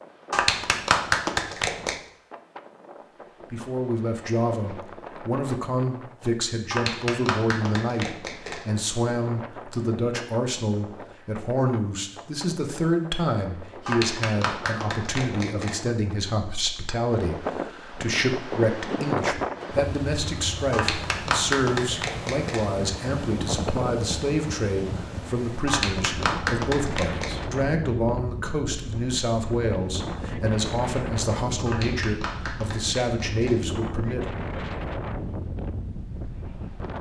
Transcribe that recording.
Before we left Java, one of the convicts had jumped overboard in the night and swam to the Dutch arsenal at Hornroost. This is the third time he has had an opportunity of extending his hospitality to shipwrecked Englishmen. That domestic strife serves likewise amply to supply the slave trade from the prisoners of both parties. Dragged along the coast of New South Wales, and as often as the hostile nature of the savage natives would permit,